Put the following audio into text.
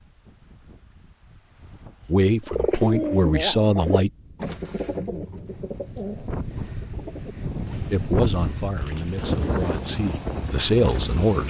Wait for the point where we saw the light. It was on fire in the midst of the broad sea. The sails and oars